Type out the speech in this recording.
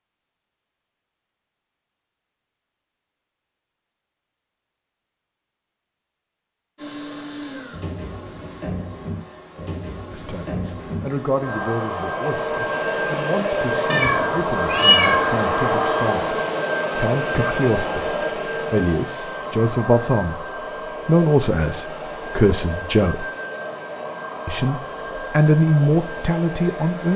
Studies and regarding the waters of the oyster, it once perceived openness in the scientific style. Count Cagliostro, alias Joseph Balsamo, known also as Cursed Joe, and an immortality on Earth.